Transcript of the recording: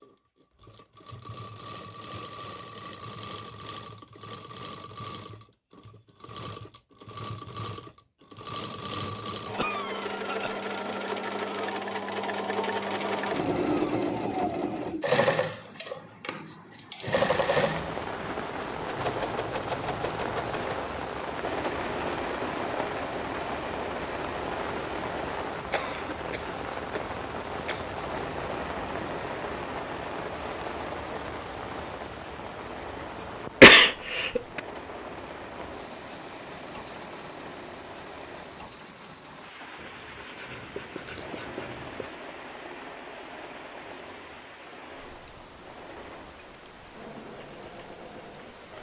(no speech)